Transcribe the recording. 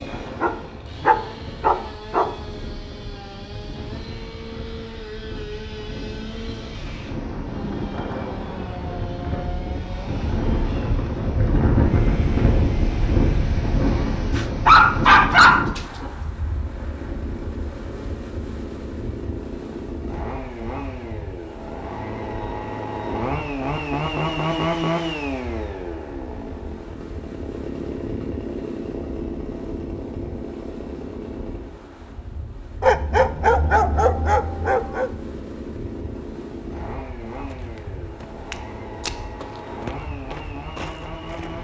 (no speech)